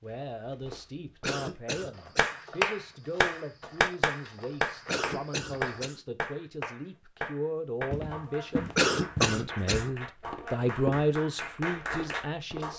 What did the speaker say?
where the steep Tarpeian fittest goal of treason's waste, the promontory whence the traitor's leap cured all ambition. Promontory, thy bridal's fruit is ashes,